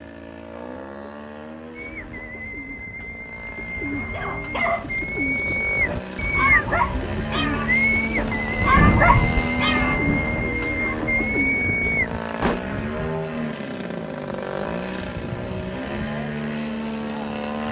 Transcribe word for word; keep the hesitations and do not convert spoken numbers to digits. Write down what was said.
(no speech)